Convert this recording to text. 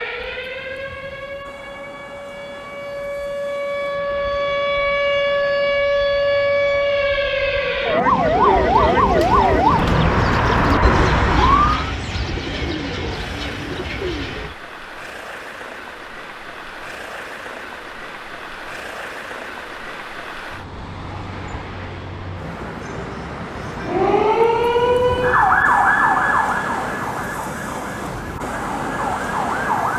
(no speech)